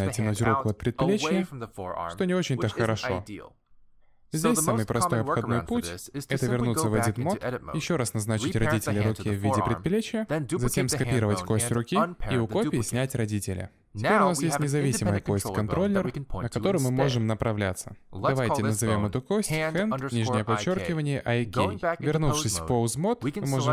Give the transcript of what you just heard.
Тянуть руку от предплечья, что не очень-то хорошо. Здесь самый простой обходной путь — это вернуться в Edit Mode, еще раз назначить родители руки в виде предплечья, затем скопировать кость руки и у копии снять родители. Теперь у нас есть независимая кость-контроллер, на которую мы можем направляться. Давайте назовем эту кость Hand, нижнее подчеркивание, IK. Вернувшись в Pose Mode, мы можем